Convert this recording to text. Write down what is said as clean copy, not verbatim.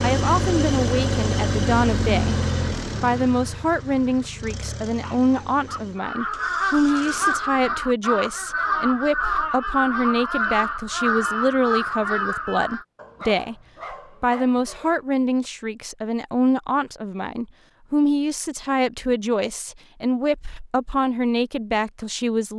I have often been awakened at the dawn of day by the most heart-rending shrieks of an own aunt of mine, whom he used to tie up to a joist and whip upon her naked back till she was literally covered with blood. By the most heart-rending shrieks of an own aunt of mine, whom he used to tie up to a joist and whip upon her naked back till she was